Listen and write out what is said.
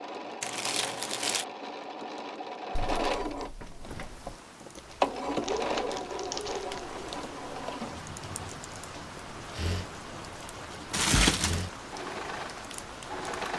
(no speech)